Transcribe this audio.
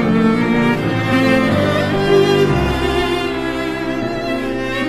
(no speech)